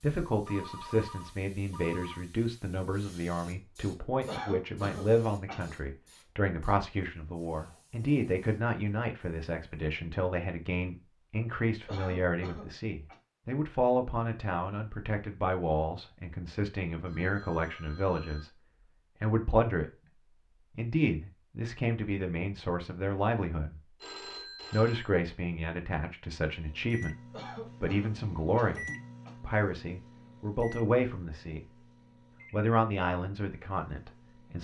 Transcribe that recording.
Difficulty of subsistence made the invaders reduce the numbers of the army to a point at which it might live on the country during the prosecution of the war. Indeed, they could not unite for this expedition till they had gained increased familiarity with the sea. They would fall upon a town unprotected by walls and consisting of a mere collection of villages, and would plunder it. Indeed, this came to be the main source of their livelihood, no disgrace being yet attached to such an achievement, but even some glory. Piracy were built away from the sea, whether on the islands or the continent,